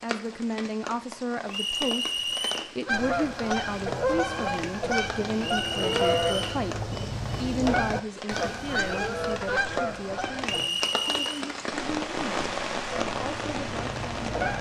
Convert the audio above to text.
As the commanding officer of the post, it would have been out of place for him to have given encouragement to a fight, even by his interfering to see that it should be a fair one.